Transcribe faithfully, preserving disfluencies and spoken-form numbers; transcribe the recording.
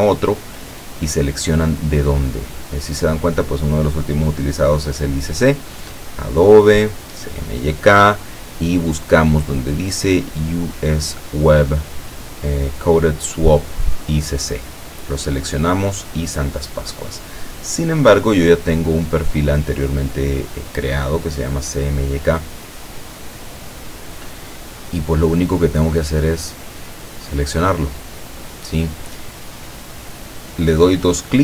otro y seleccionan de dónde. Si se dan cuenta, pues uno de los últimos utilizados es el I C C, Adobe, C M Y K, y buscamos donde dice U S Web eh, Coded Swap I C C. Lo seleccionamos y Santas Pascuas. Sin embargo, yo ya tengo un perfil anteriormente eh, creado que se llama C M Y K. Y pues lo único que tengo que hacer es seleccionarlo, ¿sí? Le doy dos clics